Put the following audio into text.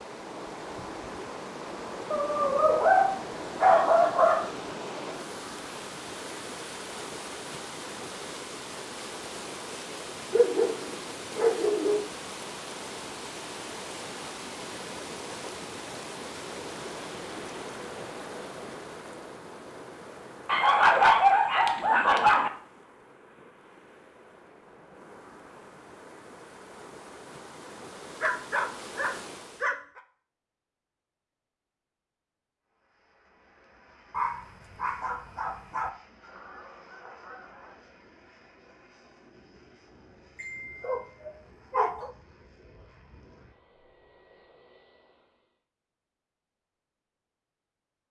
(no speech)